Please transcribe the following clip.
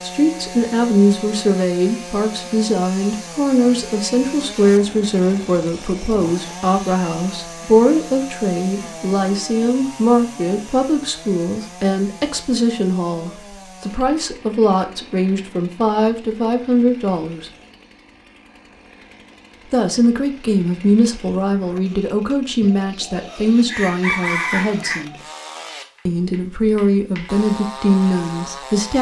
Streets and avenues were surveyed, parks designed, corners of central squares reserved for the proposed Opera House, Board of Trade, Lyceum, Market, public schools, and Exposition Hall. The price of lots ranged from $5 to $500. Thus, in the great game of municipal rivalry, did Okochi match that famous drawing card, the Hudson, in a priory of Benedictine nuns.